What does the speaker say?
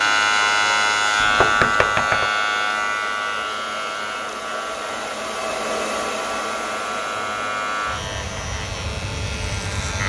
(no speech)